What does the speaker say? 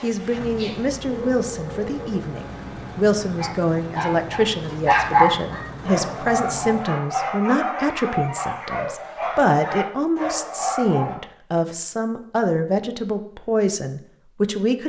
He's bringing Mr. Wilson for the evening. Wilson was going as electrician of the expedition. His present symptoms were not atropine symptoms, but it almost seemed of some other vegetable poison which we could